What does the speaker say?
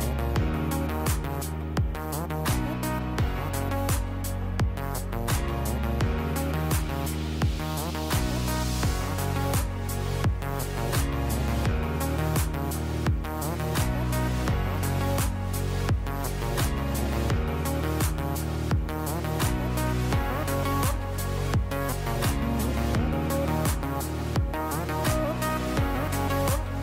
(no speech)